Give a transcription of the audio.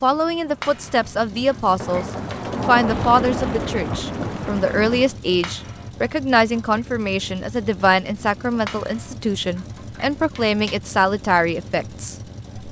Following in the footsteps of the apostles, we find the fathers of the Church, from the earliest age, recognizing confirmation as a divine and sacramental institution and proclaiming its salutary effects.